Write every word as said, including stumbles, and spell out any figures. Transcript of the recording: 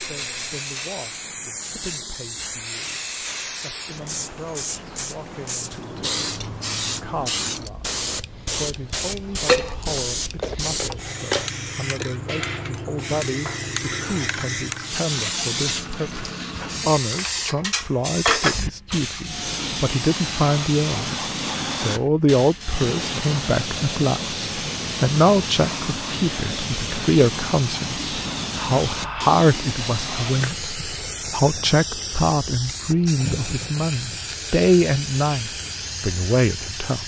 So then the walk, the tipping pace you use, that's the approach walking into cast slot. For it is only by the power of its muscles that, under the weight of the whole body, the tube can be expanded for this purpose. Arnold jumped flight did his duty, but he didn't find the arm. So the old purse came back at last, and now Jack could keep it with a clear conscience. How hard it was to win. How Jack thought and dreamed of his money, day and night. Bring away at the top.